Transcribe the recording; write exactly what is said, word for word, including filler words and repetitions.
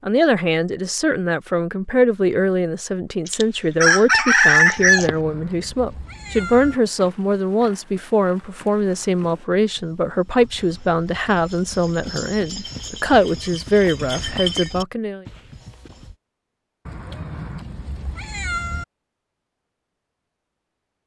On the other hand, it is certain that from comparatively early in the seventeenth century there were to be found here and there women who smoked. She had burned herself more than once before in performing the same operation, but her pipe she was bound to have, and so met her end. The cut, which is very rough, heads a bacchanalian.